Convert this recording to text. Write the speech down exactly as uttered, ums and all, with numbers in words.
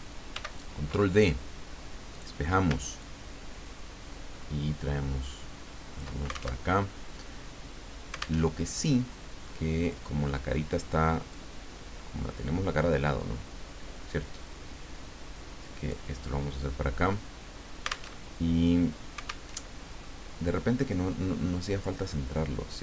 Control D, despejamos y traemos para acá. Lo que sí, que como la carita está, como la tenemos la cara de lado, ¿no? ¿Cierto? Así que esto lo vamos a hacer para acá. Y de repente que no, no, no hacía falta centrarlo,